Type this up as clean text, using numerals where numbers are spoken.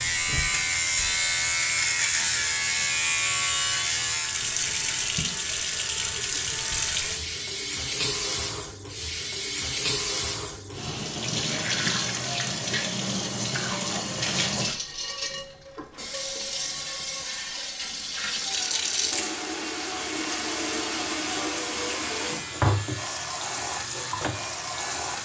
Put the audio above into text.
(no speech)